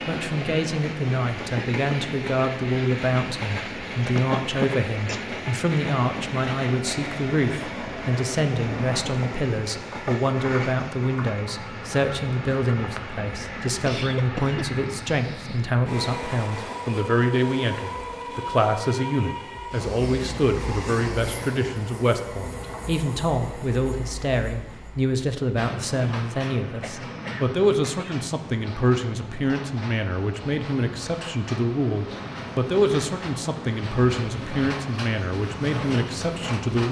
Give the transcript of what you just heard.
But from gazing at the night I began to regard the wall about him, and the arch over him, and from the arch my eye would seek the roof, and descending rest on the pillars, or wander about the windows, searching the building of the place, discovering the points of its strength and how it was upheld. From the very day we entered, the class as a unit has always stood for the very best traditions of West Point. Even Tom, with all his staring, knew as little about the sermon as any of us. But there was a certain something in Pershing's appearance and manner which made him an exception to the rule.